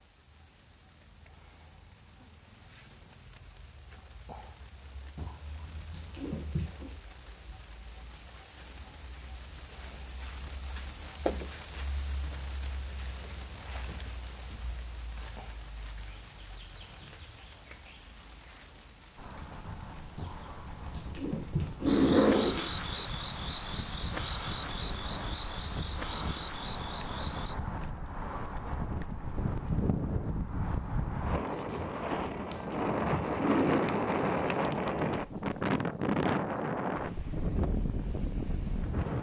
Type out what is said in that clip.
(no speech)